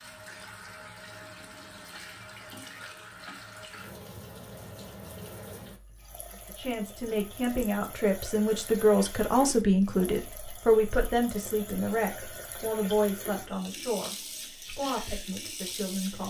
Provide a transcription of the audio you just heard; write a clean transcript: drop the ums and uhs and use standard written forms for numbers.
Chance to make camping out trips in which the girls could also be included, for we put them to sleep in the wreck while the boys slept on the shore. Squaw picnics, the children called